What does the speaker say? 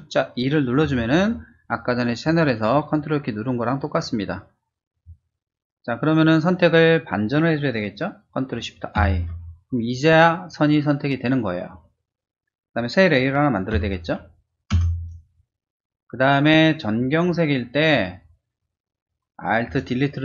자, 2를 눌러주면은 아까 전에 채널에서 컨트롤 키 누른 거랑 똑같습니다. 자, 그러면은 선택을 반전을 해줘야 되겠죠? 컨트롤 쉬프트 I. 그럼 이제야 선이 선택이 되는 거예요. 그 다음에 새 레이를 하나 만들어야 되겠죠? 그 다음에 전경색일 때 Alt 딜리트를